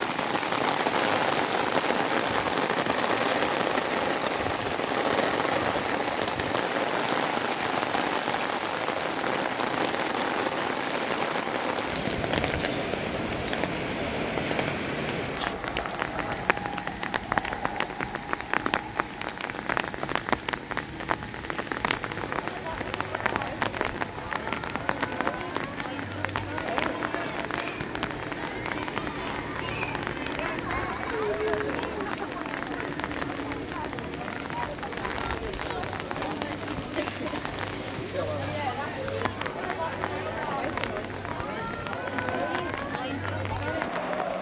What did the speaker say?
(no speech)